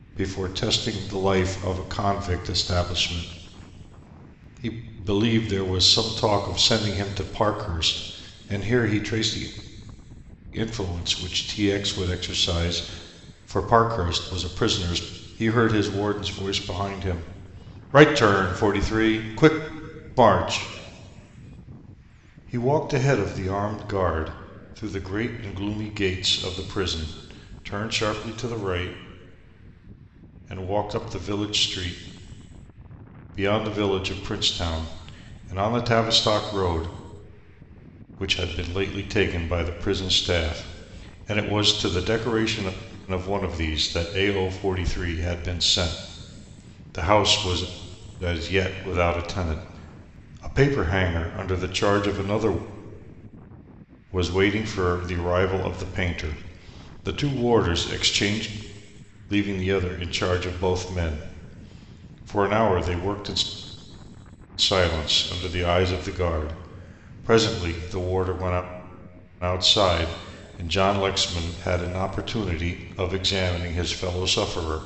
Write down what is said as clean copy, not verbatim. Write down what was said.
before testing the life of a convict establishment. He believed there was some talk of sending him to Parkhurst, and here he traced the influence which TX would exercise, for Parkhurst was a prisoner's. He heard his warden's voice behind him. "Right turn, 43. Quick march." He walked ahead of the armed guard through the great and gloomy gates of the prison, turned sharply to the right, and walked up the village street, beyond the village of Princetown, and on the Tavistock Road, which had been lately taken by the prison staff, and it was to the decoration of one of these that AO-43 had been sent. The house was as yet without a tenant. A paper hanger under the charge of another was waiting for the arrival of the painter. The two warders exchanged, leaving the other in charge of both men. For an hour they worked in silence under the eyes of the guard. Presently the warder went outside, and John Lexman had an opportunity of examining his fellow sufferer.